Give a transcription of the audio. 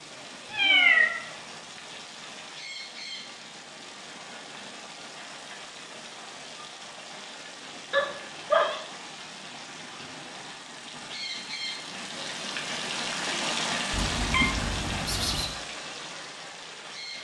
(no speech)